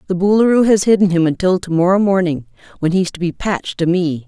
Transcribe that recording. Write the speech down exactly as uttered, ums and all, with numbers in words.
The Boolaroo has hidden him until tomorrow morning, when he's to be patched to me.